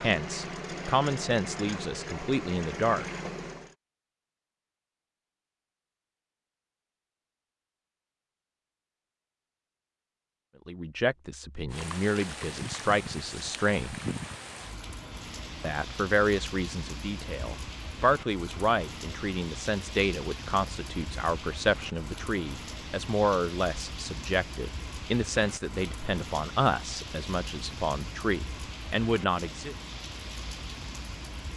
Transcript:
Hence, common sense leaves us completely in the dark. Reject this opinion merely because it strikes us as strange. That, for various reasons of detail, Berkeley was right in treating the sense data which constitutes our perception of the tree as more or less subjective, in the sense that they depend upon us as much as upon the tree, and would not exist.